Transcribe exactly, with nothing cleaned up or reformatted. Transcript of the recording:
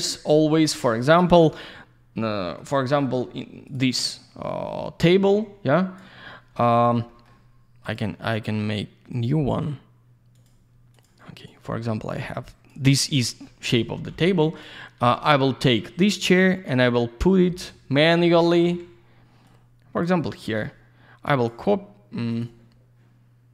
always, for example, uh, for example, in this uh, table, yeah, um, I can I can make new one. Okay, for example, I have this is shape of the table. Uh, I will take this chair and I will put it manually. For example, here, I will copy. Um,